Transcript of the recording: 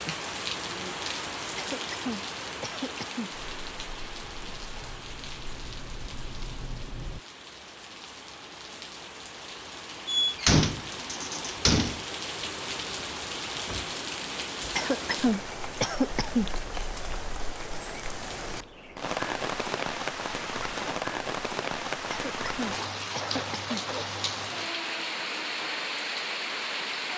(no speech)